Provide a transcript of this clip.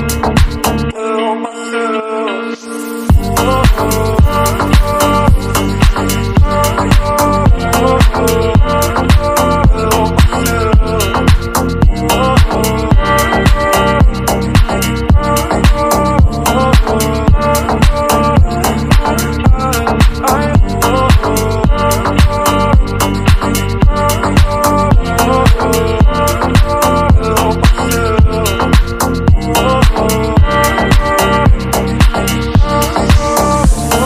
(no speech)